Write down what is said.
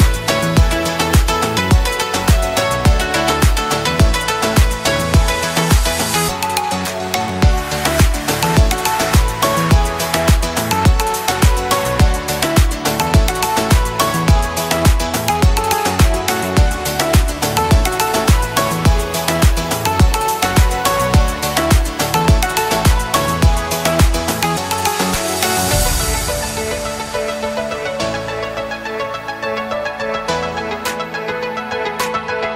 (no speech)